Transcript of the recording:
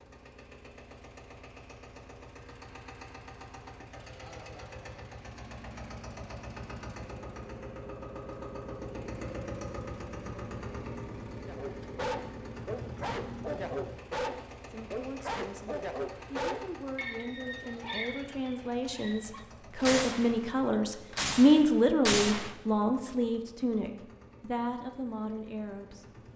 Older translations, coat of many colors, means literally long-sleeved tunic, that of the modern Arabs.